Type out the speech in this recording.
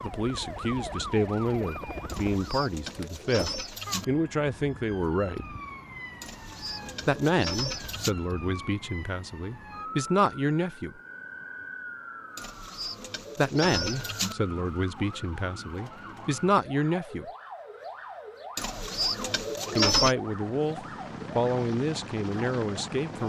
The police accused the stablemen of being parties to the theft, in which I think they were right. "That man," said Lord Wisbeach impassively, "is not your nephew." "That man," said Lord Wisbeach impassively, "is not your nephew." In a fight with the wolf, following this came a narrow escape from